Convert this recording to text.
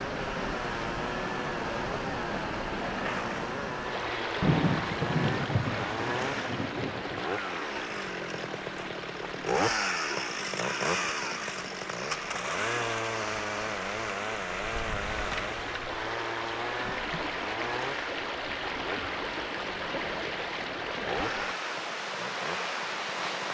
(no speech)